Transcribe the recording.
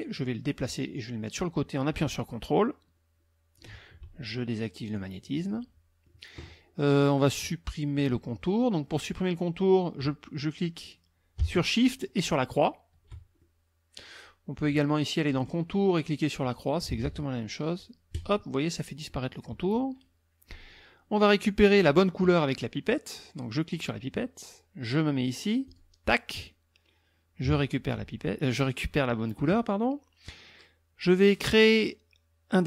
je vais le déplacer et je vais le mettre sur le côté en appuyant sur CTRL. Je désactive le magnétisme. On va supprimer le contour. Donc pour supprimer le contour, je clique sur Shift et sur la croix. On peut également ici aller dans Contour et cliquer sur la croix, c'est exactement la même chose. Hop, vous voyez, ça fait disparaître le contour. On va récupérer la bonne couleur avec la pipette. Donc je clique sur la pipette, je me mets ici, tac, je récupère la bonne couleur, pardon. Je vais créer